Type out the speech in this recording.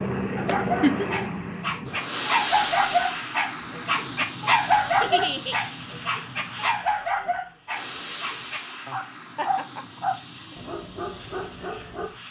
(no speech)